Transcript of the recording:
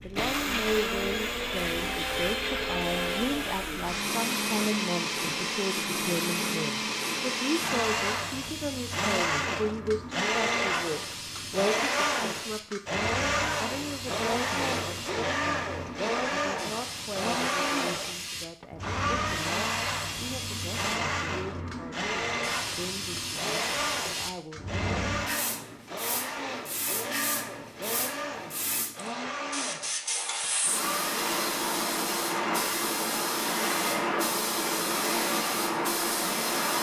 The long neighbors say the gates of iron loomed up like some solid monster before the determined men. The Greek soldier, seated on his pony, for he was too fat to walk, waited for Cosmo Pupa. Having was a great man of good counsel, he did not quail at the solution to that act. He had forgotten the word of God. Then he said, "But I will die."